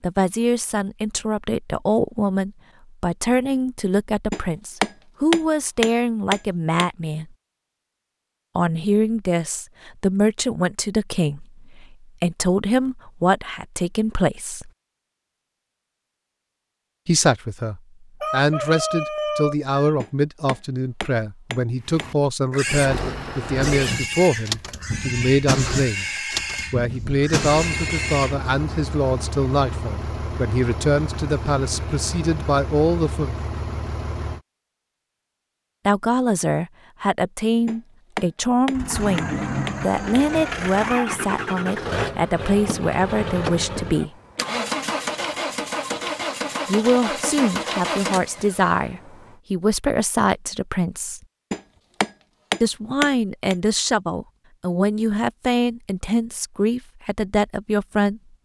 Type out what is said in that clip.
The vizier's son interrupted the old woman by turning to look at the prince, who was staring like a madman. On hearing this, the merchant went to the king and told him what had taken place. He sat with her and rested till the hour of mid-afternoon prayer, when he took horse and repaired with the emirs before him to the Maidan Plain, where he played at arms with his father and his lords till nightfall, when he returned to the palace preceded by all the folk. Now Gulizar had obtained a charmed swing that landed whoever sat on it at the place wherever they wished to be. "You will soon have your heart's desire," he whispered aside to the prince. "This wine and this shovel, and when you have feigned intense grief at the death of your friend,